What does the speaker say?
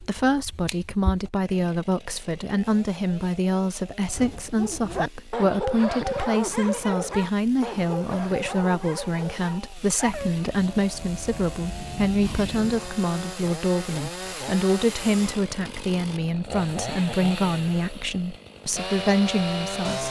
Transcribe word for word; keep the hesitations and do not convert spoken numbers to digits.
The first body, commanded by the Earl of Oxford and under him by the Earls of Essex and Suffolk, were appointed to place themselves behind the hill on which the rebels were encamped. The second, and most considerable, Henry put under the command of Lord Davenant, and ordered him to attack the enemy in front and bring on the action, so revenging themselves